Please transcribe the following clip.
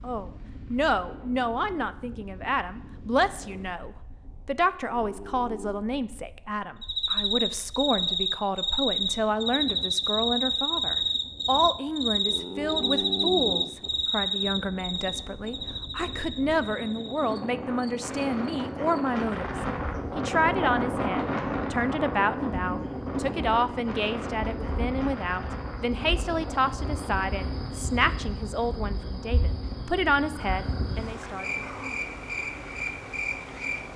Oh, no, I'm not thinking of Adam. Bless you, no. The doctor always called his little namesake Adam. I would have scorned to be called a poet until I learned of this girl and her father. All England is filled with fools, cried the younger man desperately. I could never in the world make them understand me or my motives. He tried it on his head, turned it about and about, took it off and gazed at it within and without, then hastily tossed it aside and, snatching his old one from David, put it on his head, and they started.